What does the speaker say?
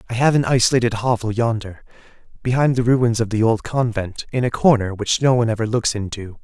I have an isolated hovel yonder, behind the ruins of the old convent, in a corner which no one ever looks into.